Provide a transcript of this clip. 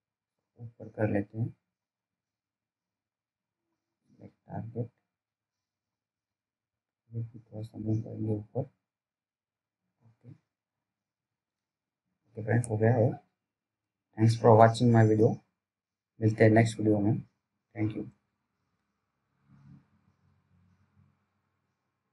ऊपर कर लेते हैं टारगेट, थोड़ा सा मूव करेंगे ऊपर। ओके फ्रेंड्स, हो गया है। Thanks for watching my video. मिलते हैं नेक्स्ट वीडियो में। Thank you.